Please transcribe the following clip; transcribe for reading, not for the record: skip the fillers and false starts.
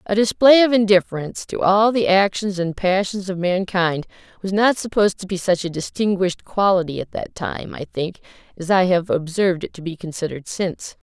A display of indifference to all the actions and passions of mankind was not supposed to be such a distinguished quality at that time, I think, as I have observed it to be considered since.